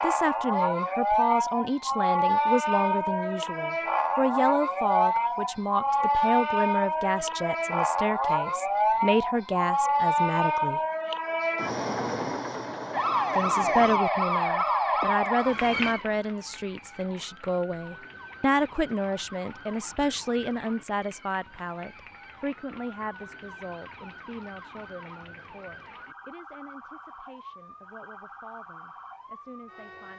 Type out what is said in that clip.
This afternoon, her pause on each landing was longer than usual, for a yellow fog, which mocked the pale glimmer of gas jets in the staircase, made her gasp asthmatically. Things is better with me now, but I'd rather beg my bread in the streets than you should go away. Inadequate nourishment, and especially an unsatisfied palate, frequently have this result in female children among the poor. It is an anticipation of what will befall them as soon as they find